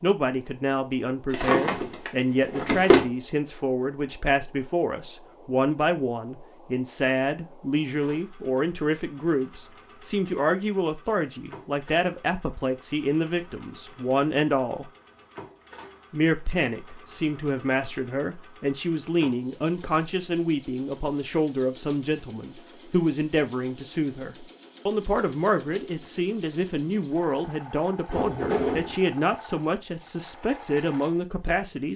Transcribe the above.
Nobody could now be unprepared, and yet the tragedies henceforward which passed before us, one by one, in sad, leisurely, or in terrific groups, seemed to argue a lethargy like that of apoplexy in the victims, one and all. Mere panic seemed to have mastered her, and she was leaning, unconscious and weeping, upon the shoulder of some gentleman, who was endeavoring to soothe her. On the part of Margaret, it seemed as if a new world had dawned upon her that she had not so much as suspected among the capacities